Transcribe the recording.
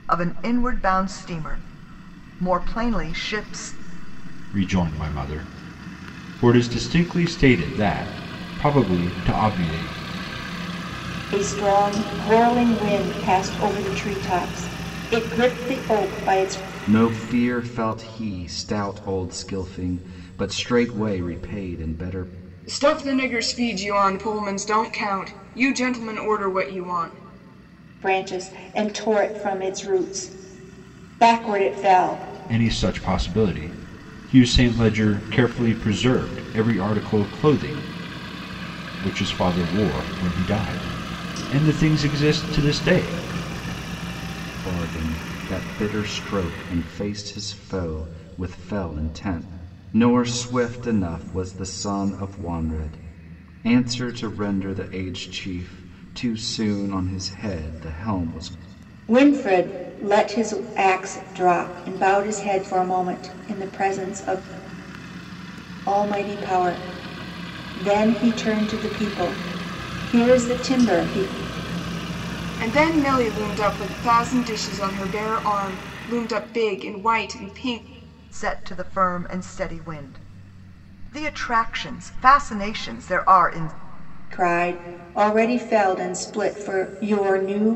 of an inward-bound steamer. More plainly, ships, rejoined my mother, for it is distinctly stated that, probably to obviate. A strong, whirling wind passed over the treetops. It gripped the oak by its... No fear felt he, stout old Skilfing, but straightway repaid in better... Stuff the niggers feed you on, Pullmans, don't count. You gentlemen order what you want. Branches, and tore it from its roots. Backward it fell. Any such possibility, Hugh St. Ledger carefully preserved every article of clothing which his father wore when he died, and the things exist to this day. Bargain, that bitter stroke, and faced his foe with fell intent. Nor swift enough was the son of Wanred answer to render the aged chief. Too soon on his head the helm was... Winfred let his axe drop and bowed his head for a moment in the presence of almighty power. Then he turned to the people. Here is the timber, he... And then Millie loomed up with 1,000 dishes on her bare arm, loomed up big and white and pink, set to the firm and steady wind. The attractions, fascinations there are in... cried, already felled and split for your new